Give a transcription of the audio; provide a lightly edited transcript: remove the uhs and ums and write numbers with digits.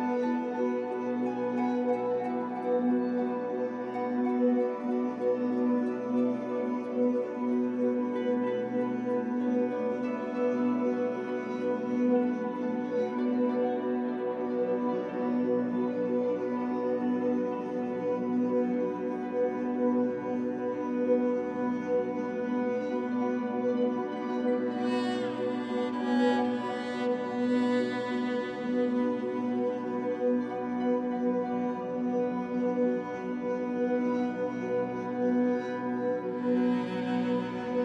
(no speech)